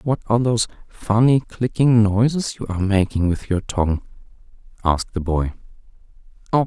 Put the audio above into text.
"What are those funny clicking noises you are making with your tongue?" asked the boy. "Oh,